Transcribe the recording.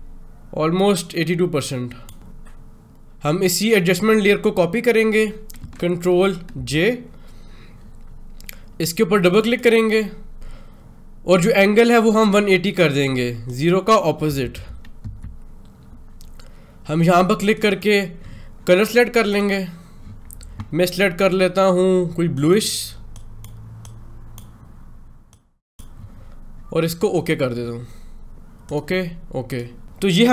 Almost 82%। हम इसी adjustment layer को कॉपी करेंगे, कंट्रोल J, इसके ऊपर डबल क्लिक करेंगे और जो एंगल है वो हम 180 कर देंगे, 0 का ऑपोजिट। हम यहाँ पर क्लिक करके कलर सेलेक्ट कर लेंगे। मैं सेलेक्ट कर लेता हूँ कोई ब्लूइश और इसको ओके कर देता हूँ। ओके। तो ये